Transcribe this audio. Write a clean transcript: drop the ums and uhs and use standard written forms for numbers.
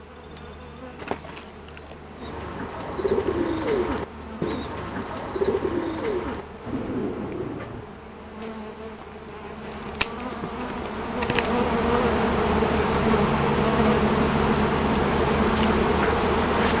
(no speech)